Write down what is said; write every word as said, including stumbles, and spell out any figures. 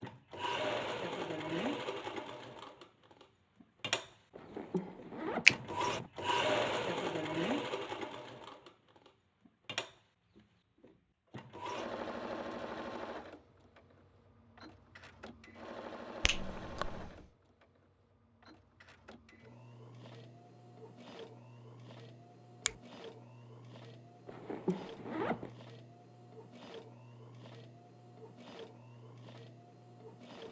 Everybody. Everybody.